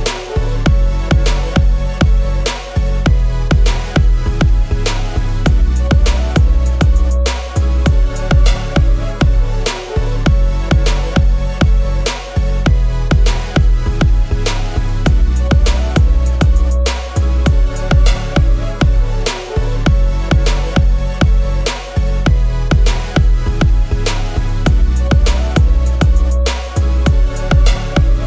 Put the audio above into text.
(no speech)